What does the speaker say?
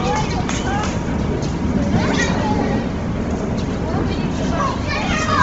(no speech)